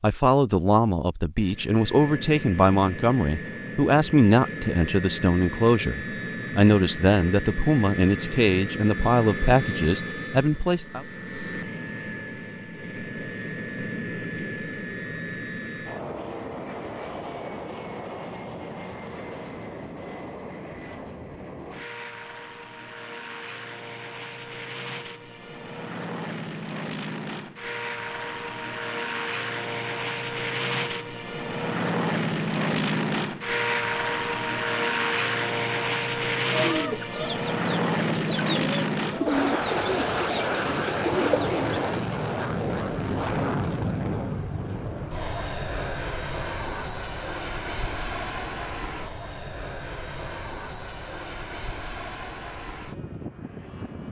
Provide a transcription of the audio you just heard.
I followed the llama up the beach and was overtaken by Montgomery, who asked me not to enter the stone enclosure. I noticed then that the puma in its cage and the pile of packages had been placed out.